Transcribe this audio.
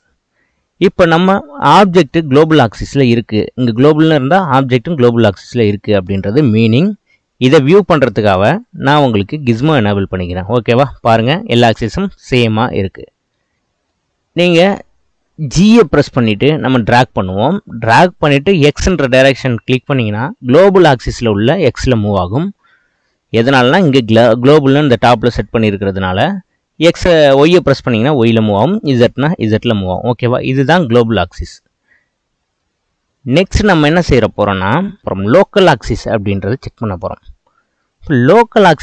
இப்போ நம்ம object global ஆக்சிஸில் இருக்குது, இங்கே குளோபல்னு இருந்தால் ஆப்ஜெக்ட்டும் குளோபல் ஆக்சிஸில் இருக்குது அப்படின்றது மீனிங். இதை வியூ பண்ணுறதுக்காக நான் உங்களுக்கு கிஸ்மோ எனேபிள் பண்ணிக்கிறேன். ஓகேவா, பாருங்கள் எல்லா ஆக்சிஸும் சேமாக இருக்குது. நீங்கள் ஜியை ப்ரெஸ் பண்ணிவிட்டு நம்ம ட்ராக் பண்ணுவோம். ட்ராக் பண்ணிவிட்டு எக்ஸ்ன்ற டைரெக்ஷன் கிளிக் பண்ணிங்கன்னா குளோபல் ஆக்சிஸில் உள்ள எக்ஸில் மூவ் ஆகும். எதனாலனா இங்கே குளோபல்னு இந்த டாப்பில் செட் பண்ணியிருக்கிறதுனால எக்ஸை ஒய்யை ப்ரெஸ் பண்ணிங்கன்னா ஒய்யில் மூவ் ஆகும், இசட்னா இசட்டில் மூவ் ஆகும். ஓகேவா, இதுதான் குளோபல் ஆக்சிஸ். நெக்ஸ்ட் நம்ம என்ன செய்ய போகிறோம்னா அப்புறம் லோக்கல் ஆக்சிஸ் அப்படின்றத செக் பண்ண போகிறோம். Local axis